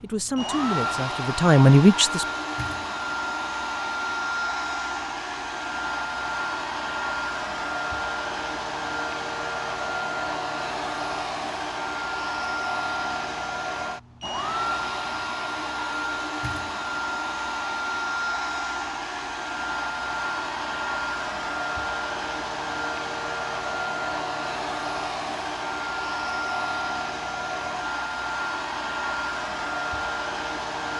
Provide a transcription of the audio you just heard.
It was some 2 minutes after the time when he reached the...